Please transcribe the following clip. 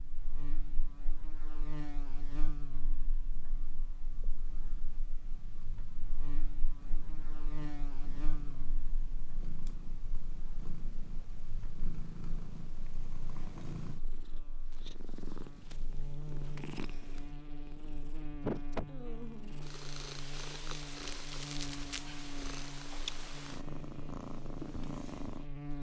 (no speech)